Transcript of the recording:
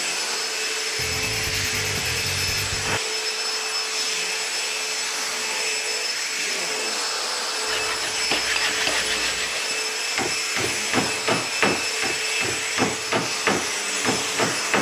(no speech)